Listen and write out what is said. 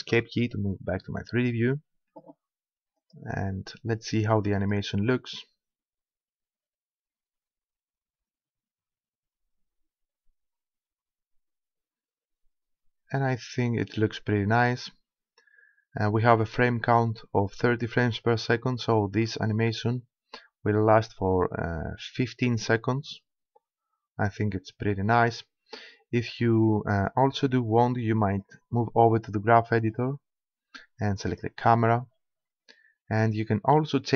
escape key to move back to my 3D view. And let's see how the animation looks. And I think it looks pretty nice. We have a frame count of 30 frames per second, so this animation will last for 15 seconds. I think it's pretty nice. If you also do want, you might move over to the graph editor and select the camera, and you can also